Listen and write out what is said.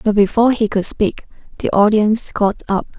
But before he could speak, the audience got up.